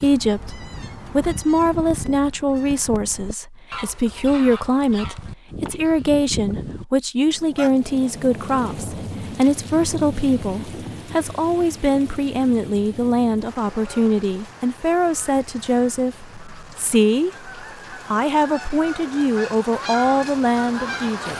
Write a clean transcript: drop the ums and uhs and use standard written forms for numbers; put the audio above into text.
Egypt, with its marvelous natural resources, its peculiar climate, its irrigation, which usually guarantees good crops, and its versatile people, has always been preeminently the land of opportunity. And Pharaoh said to Joseph, "See, I have appointed you over all the land of Egypt."